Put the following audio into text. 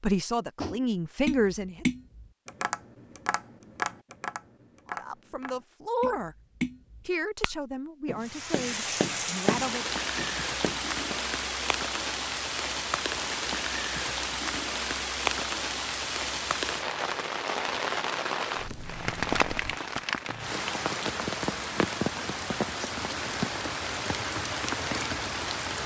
but he saw the clinging fingers and hit up from the floor. Here to show them we aren't afraid. Rattle it.